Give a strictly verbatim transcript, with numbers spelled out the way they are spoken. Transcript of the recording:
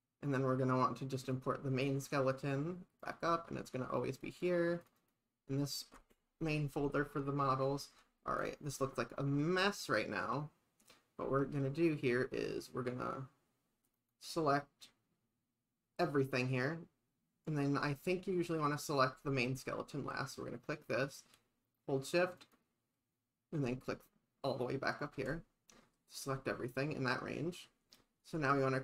And then we're going to want to just import the main skeleton back up, and it's going to always be here in this main folder for the models. All right, this looks like a mess right now. What we're going to do here is we're going to select everything here. And then I think you usually want to select the main skeleton last. So we're going to click this, hold shift, and then click all the way back up here. Select everything in that range. So now we want to